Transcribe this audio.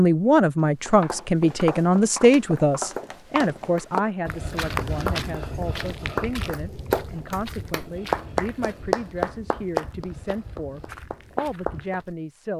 Only one of my trunks can be taken on the stage with us. And of course I had to select one that has all sorts of things in it, and consequently leave my pretty dresses here to be sent for, all but the Japanese silk.